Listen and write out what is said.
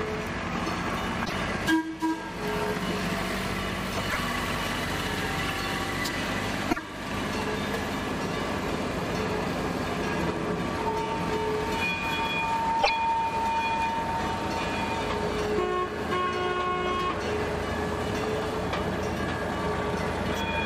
(no speech)